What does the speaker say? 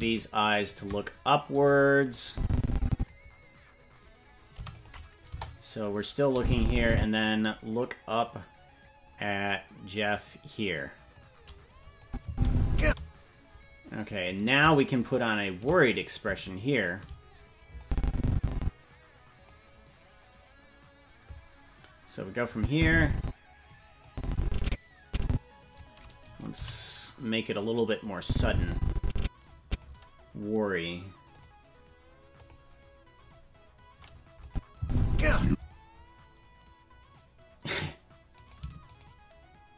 these eyes to look upwards. So we're still looking here, and then look up at Jeff here. Okay, and now we can put on a worried expression here. So we go from here. Let's make it a little bit more sudden. Worry.